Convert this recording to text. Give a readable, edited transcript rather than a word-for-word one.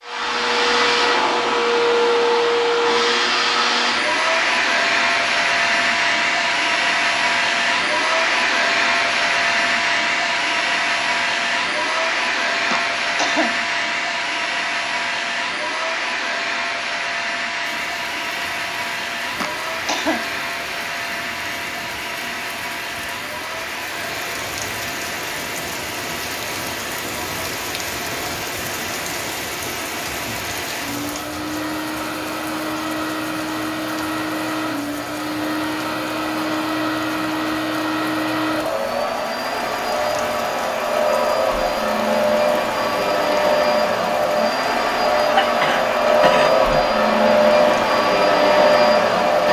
(no speech)